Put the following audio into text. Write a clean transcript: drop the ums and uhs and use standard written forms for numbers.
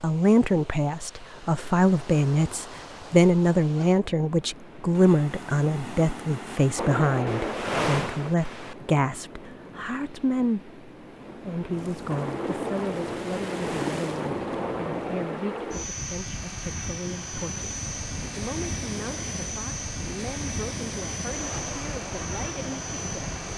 A lantern passed, a file of bayonets, then another lantern which glimmered on a deathly face behind. And Colette gasped, "Hartman!" And he was gone. The cellar was flooded with a yellow light, and the air reeked with the stench of petroleum torches. The moment he mounted the box, the men broke into a hearty cheer of delight at his success.